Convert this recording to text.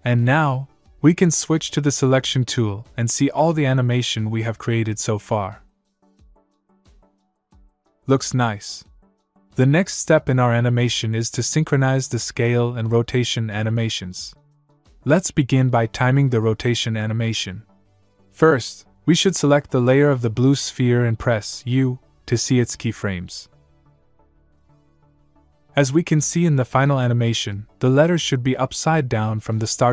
And now, we can switch to the selection tool and see all the animation we have created so far. Looks nice. The next step in our animation is to synchronize the scale and rotation animations. Let's begin by timing the rotation animation. First, we should select the layer of the blue sphere and press U to see its keyframes. As we can see in the final animation, the letters should be upside down from the start